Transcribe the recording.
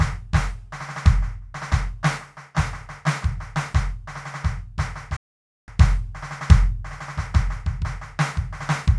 (no speech)